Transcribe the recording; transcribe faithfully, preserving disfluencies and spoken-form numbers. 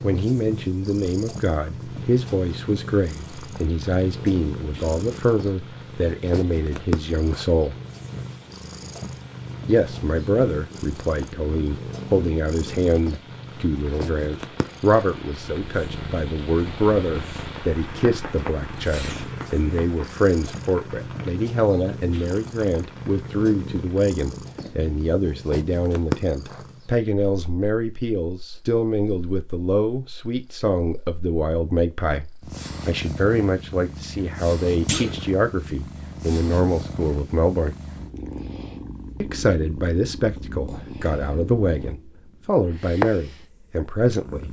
When he mentioned the name of God, his voice was grave, and his eyes beamed with all the fervor that animated his young soul. "Yes, my brother," replied Toline, holding out his hand to little Grant. Robert was so touched by the word brother that he kissed the black child, and they were friends forever. Lady Helena and Mary Grant withdrew to the wagon, and the others lay down in the tent. Paganel's merry peals still mingled with the low, sweet song of the wild magpie. "I should very much like to see how they teach geography in the Normal School of Melbourne." Excited by this spectacle, got out of the wagon, followed by Mary, and presently